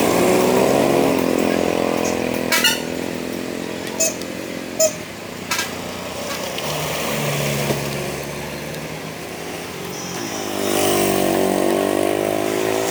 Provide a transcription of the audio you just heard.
(no speech)